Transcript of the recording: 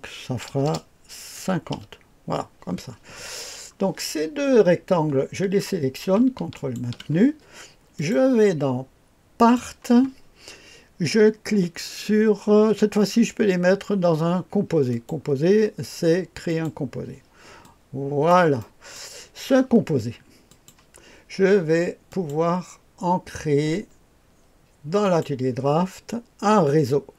Ça fera 50. Voilà, comme ça. Donc ces deux rectangles, je les sélectionne, CTRL maintenu. Je vais dans Part. Je clique sur... cette fois-ci, je peux les mettre dans un composé. Composé, c'est créer un composé. Voilà. Ce composé, je vais pouvoir en créer dans l'atelier Draft un réseau.